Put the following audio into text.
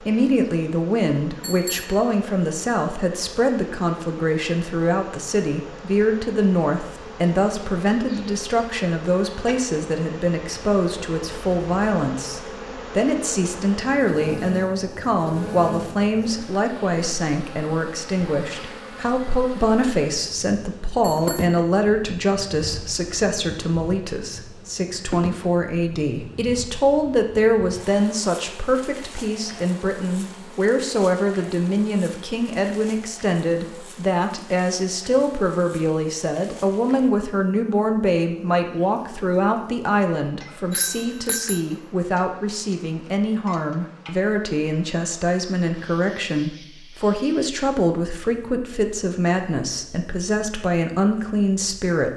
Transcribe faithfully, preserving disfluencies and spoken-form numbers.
Immediately the wind, which, blowing from the south, had spread the conflagration throughout the city, veered to the north, and thus prevented the destruction of those places that had been exposed to its full violence. Then it ceased entirely, and there was a calm, while the flames likewise sank and were extinguished. How Pope Boniface sent the Paul and a letter to Justus, successor to Mellitus, six twenty-four A D. It is told that there was then such perfect peace in Britain, wheresoever the dominion of King Edwin extended, that, as is still proverbially said, a woman with her newborn babe might walk throughout the island from sea to sea without receiving any harm. Verity in Chastisement and Correction. For he was troubled with frequent fits of madness, and possessed by an unclean spirit.